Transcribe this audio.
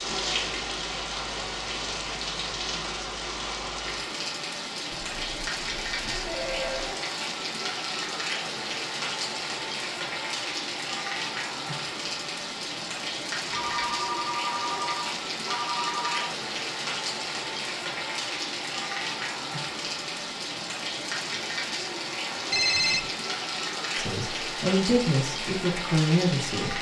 Ridiculous, people come here to see it.